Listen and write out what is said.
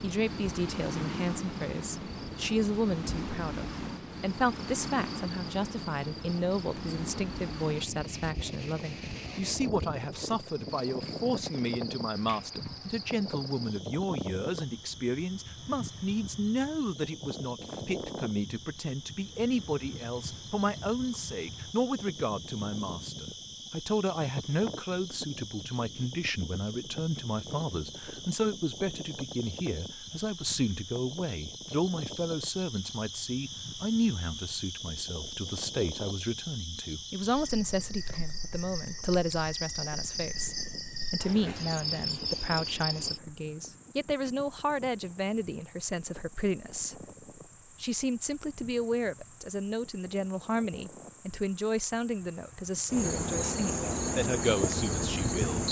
He draped these details in handsome phrase. She is a woman to be proud of, and felt that this fact somehow justified and ennobled his instinctive boyish satisfaction in loving her. You see what I have suffered by your forcing me into my master, and a gentlewoman of your years and experience must needs know that it was not fit for me to pretend to be anybody else for my own sake, nor with regard to my master. I told her I had no clothes suitable to my condition when I returned to my father's, and so it was better to begin here, as I was soon to go away, that all my fellow servants might see I knew how to suit myself to the state I was returning to. It was almost a necessity for him, at the moment, to let his eyes rest on Anna's face, and to meet, now and then, the proud shyness of her gaze. Yet there was no hard edge of vanity in her sense of her prettiness. She seemed simply to be aware of it as a note in the general harmony, and to enjoy sounding the note as a singer enjoys singing. Let her go as soon as she will.